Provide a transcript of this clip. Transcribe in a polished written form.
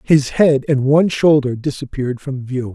His head and one shoulder disappeared from view.